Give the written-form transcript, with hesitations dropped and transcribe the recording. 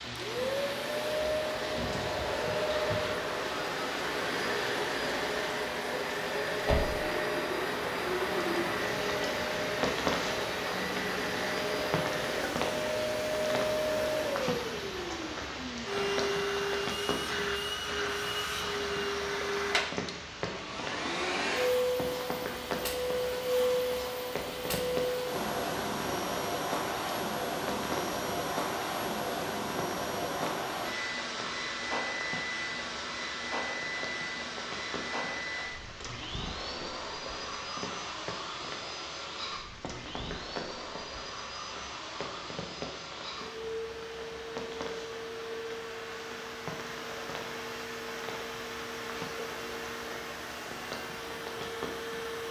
(no speech)